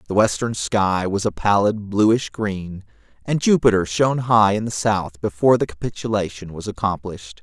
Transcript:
The western sky was a pallid bluish-green, and Jupiter shone high in the south before the capitulation was accomplished.